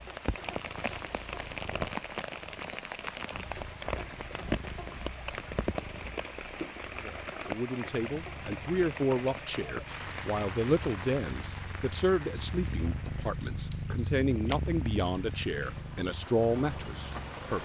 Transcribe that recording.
A wooden table and 3 or 4 rough chairs, while the little dens that served as sleeping apartments containing nothing beyond a chair and a straw mattress